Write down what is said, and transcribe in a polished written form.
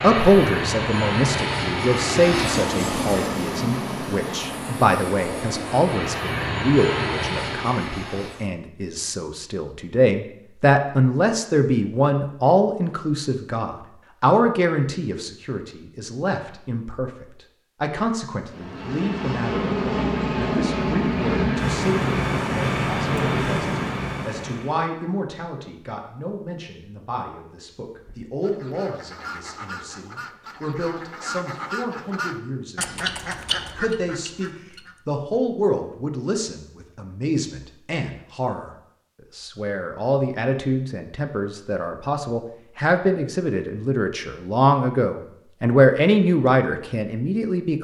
Upholders of the monistic view will say to such a polytheism, which, by the way, has always been the real religion of common people and is so still today, that unless there be one all-inclusive God, our guarantee of security is left imperfect. I consequently leave the matter open at this brief word to simply as to why immortality got no mention in the body of this book. The old walls of this inner city were built some 400 years ago. Could they speak, the whole world would listen with amazement and horror. Where all the attitudes and tempers that are possible have been exhibited in literature long ago, and where any new writer can immediately be